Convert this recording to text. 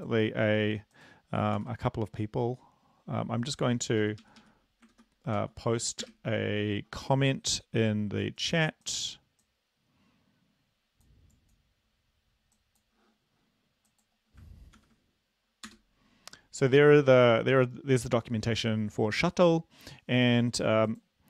a couple of people. I'm just going to post a comment in the chat. So there's the documentation for Shuttle, and